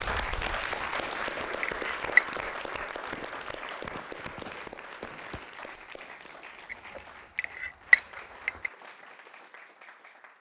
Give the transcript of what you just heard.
(no speech)